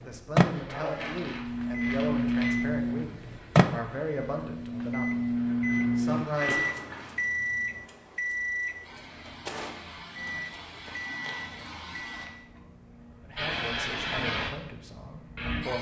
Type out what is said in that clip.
The splendid metallic blue and the yellow and transparent green are very abundant on the Napo. Some rise and have voices uttered a plaintive song,